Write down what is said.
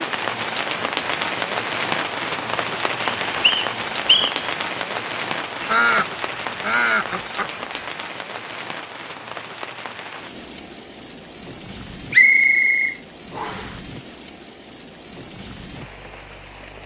(no speech)